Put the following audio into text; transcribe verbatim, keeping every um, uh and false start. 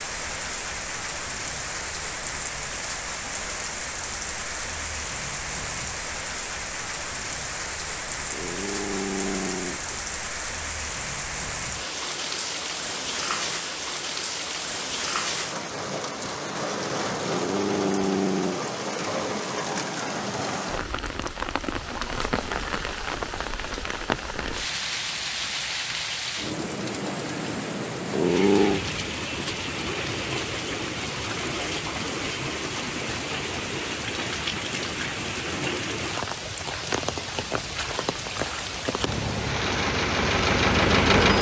(no speech)